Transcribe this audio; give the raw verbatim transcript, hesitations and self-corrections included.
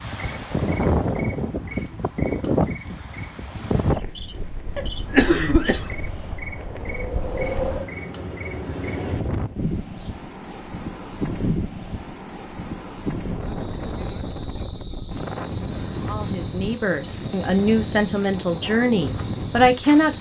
All his neighbors, a new sentimental journey, but I cannot